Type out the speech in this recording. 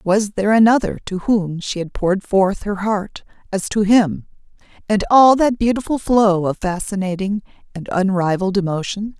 Was there another to whom she had poured forth her heart as to him, and all that beautiful flow of fascinating and unrivaled emotion?